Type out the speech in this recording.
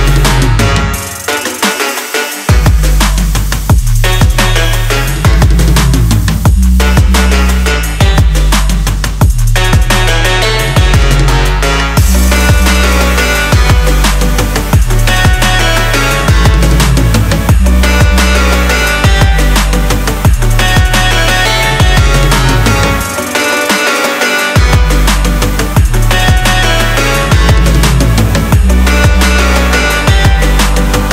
(no speech)